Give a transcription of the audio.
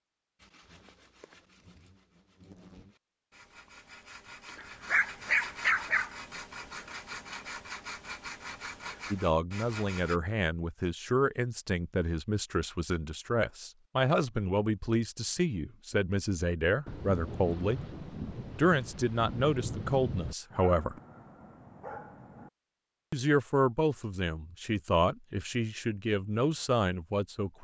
The dog nuzzling at her hand with his sure instinct that his mistress was in distress. "My husband will be pleased to see you," said Mrs. Adair, rather coldly. Durrance did not notice the coldness, however. Easier for both of them, she thought, if she should give no sign of what so